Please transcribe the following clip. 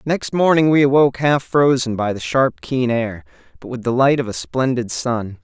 Next morning we awoke half frozen by the sharp, keen air, but with the light of a splendid sun.